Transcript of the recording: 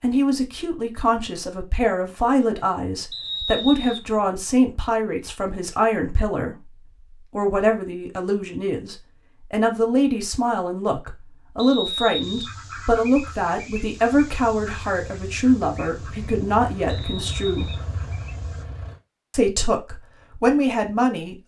and he was acutely conscious of a pair of violet eyes that would have drawn St. Pyrates from his iron pillar, or whatever the illusion is, and of the lady's smile and look, a little frightened, but a look that, with the ever-coward heart of a true lover, he could not yet construe. They took. When we had money,